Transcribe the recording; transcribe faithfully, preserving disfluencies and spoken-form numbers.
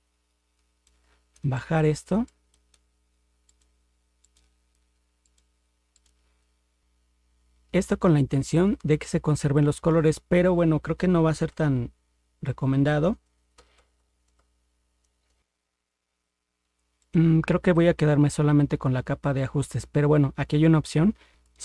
bajar esto. Esto con la intención de que se conserven los colores, pero bueno, creo que no va a ser tan recomendado. Mm, creo que voy a quedarme solamente con la capa de ajustes, pero bueno, aquí hay una opción.